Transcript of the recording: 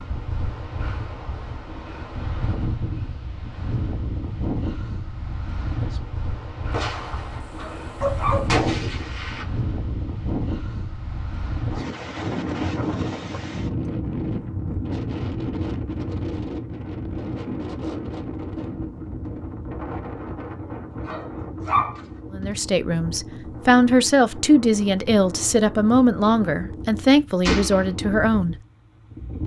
In their staterooms, found herself too dizzy and ill to sit up a moment longer, and thankfully resorted to her own.